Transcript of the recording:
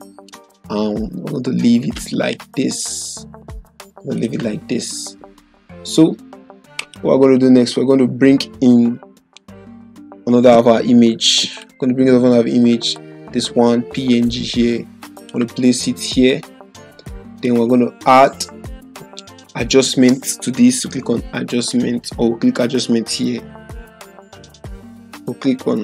I'm going to leave it like this. So what we're going to do next, we're going to bring in another of our image. I'm going to bring in another image, this one PNG here. I'm going to place it here. Then we're going to add adjustment to this. So click on adjustment, or click adjustment here. We'll click on